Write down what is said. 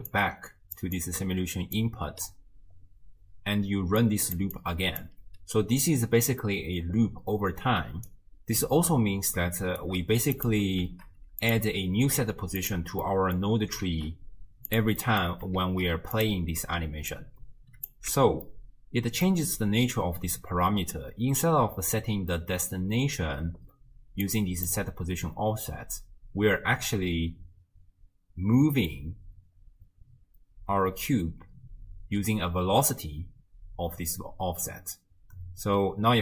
back to this simulation input and you run this loop again. So this is basically a loop over time. This also means that we basically add a new set position to our node tree every time when we are playing this animation. So it changes the nature of this parameter. Instead of setting the destination using this set position offset, we are actually moving our cube using a velocity of this offset. So now if